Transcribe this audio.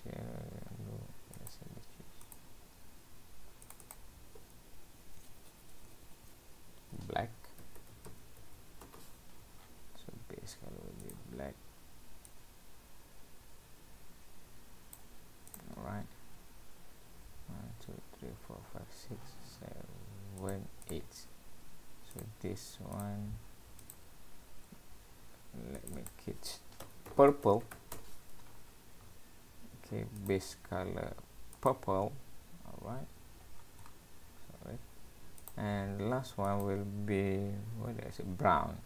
creando SMX. Black. So base color will be black. Alright. 1, 2, 3, 4, 5, 6, 7, 8. So this one, let me make it purple. Okay, base color purple. Alright. Sorry. And last one will be, what is it? Brown.